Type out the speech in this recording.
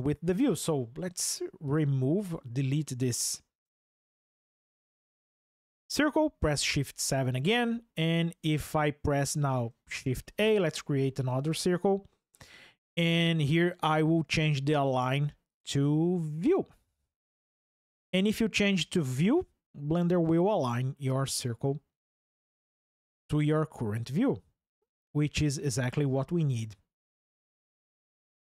with the view. So let's delete this circle, press Shift 7 again. And if I press now Shift A, let's create another circle. And here I will change the align to view. And if you change to view, Blender will align your circle to your current view, which is exactly what we need.